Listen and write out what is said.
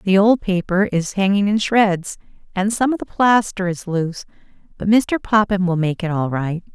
The old paper is hanging in shreds, and some of the plaster is loose, but Mr. Popham will make it all right.